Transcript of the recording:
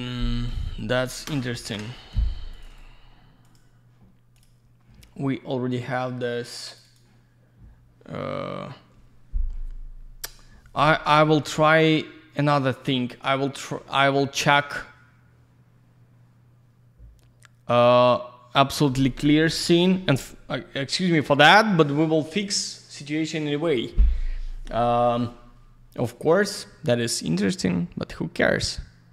That's interesting. We already have this. I will try another thing. I will check absolutely clear scene, and excuse me for that, but we will fix situation anyway. Of course, that is interesting, but who cares?